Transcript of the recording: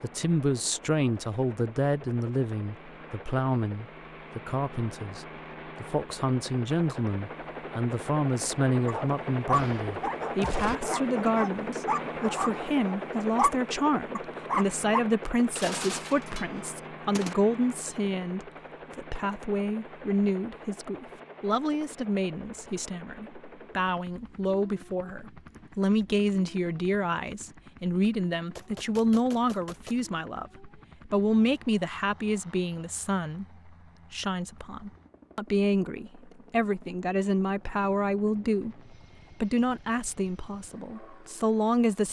The timbers strain to hold the dead and the living, the ploughmen, the carpenters, the fox-hunting gentlemen, and the farmers smelling of mutton brandy. They pass through the gardens, which for him have lost their charm, and the sight of the princess's footprints on the golden sand of the pathway renewed his grief. "Loveliest of maidens," he stammered, bowing low before her, "let me gaze into your dear eyes, and read in them that you will no longer refuse my love, but will make me the happiest being the sun shines upon. Do not be angry. Everything that is in my power I will do, but do not ask the impossible. So long as the